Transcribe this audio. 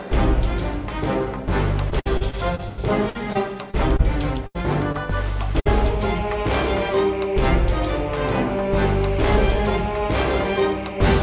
(no speech)